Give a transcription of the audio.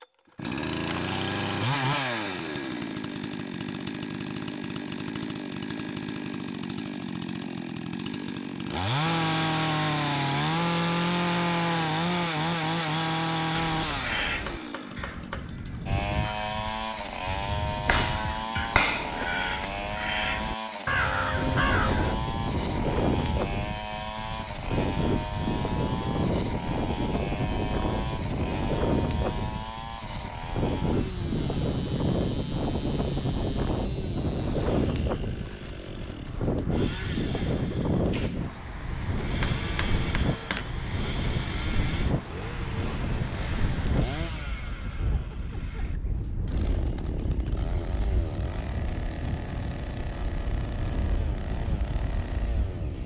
(no speech)